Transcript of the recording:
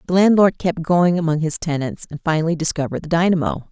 The landlord kept going among his tenants and finally discovered the dynamo.